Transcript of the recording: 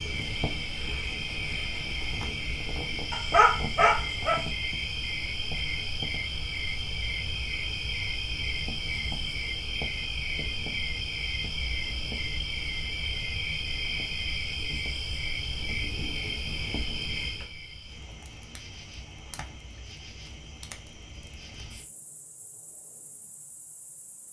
(no speech)